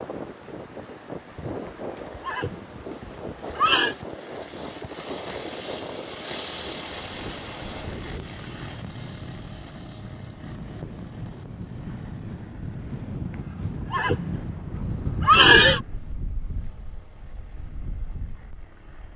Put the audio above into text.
(no speech)